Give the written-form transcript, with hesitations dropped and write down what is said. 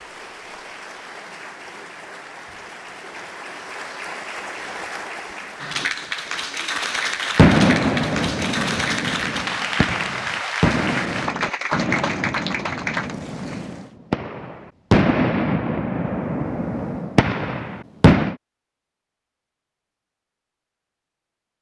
(no speech)